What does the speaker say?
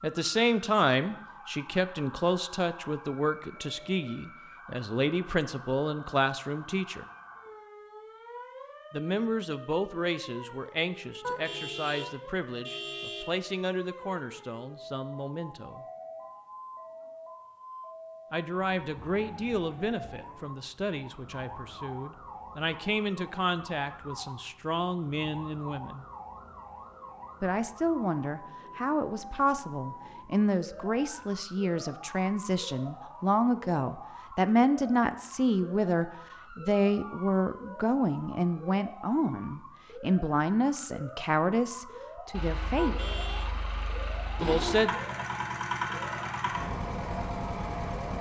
At the same time, she kept in close touch with the work at Tuskegee as lady principal and classroom teacher. The members of both races were anxious to exercise the privilege of placing under the cornerstone some memento. I derived a great deal of benefit from the studies which I pursued, and I came into contact with some strong men and women. But I still wonder how it was possible in those graceless years of transition long ago that men did not see whither they were going and went on, in blindness and cowardice, to their fate. Said